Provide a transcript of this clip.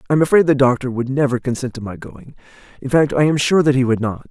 I'm afraid the doctor would never consent to my going. In fact, I am sure that he would not.